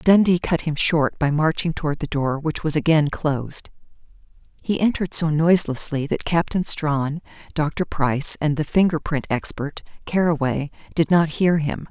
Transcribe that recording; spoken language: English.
Dundee cut him short by marching toward the door, which was again closed. He entered so noiselessly that Captain Strawn, Dr. Price, and the fingerprint expert, Carraway, did not hear him.